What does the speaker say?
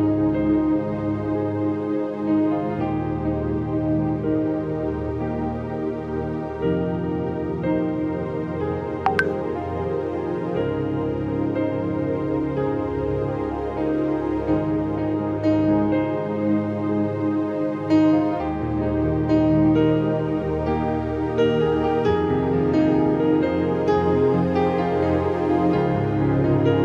(no speech)